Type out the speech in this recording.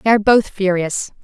They're both furious.